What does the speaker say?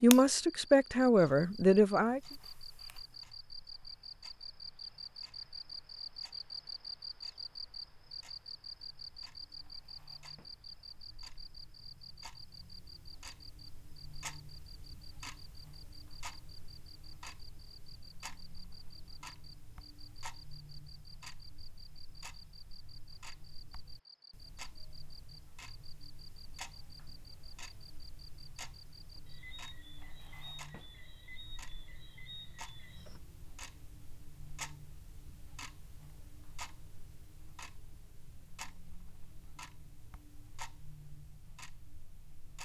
You must expect, however, that if I...